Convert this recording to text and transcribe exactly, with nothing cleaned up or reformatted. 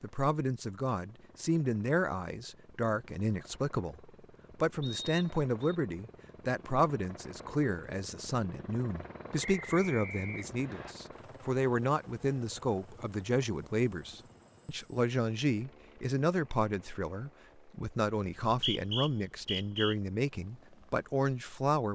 The providence of God seemed in their eyes dark and inexplicable, but from the standpoint of liberty, that providence is clear as the sun at noon. To speak further of them is needless, for they were not within the scope of the Jesuit labors. La Jonchée is another potted thriller, with not only coffee and rum mixed in during the making, but orange flower